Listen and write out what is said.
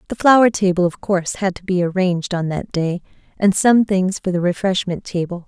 The flower table, of course, had to be arranged on that day, and some things for the refreshment table.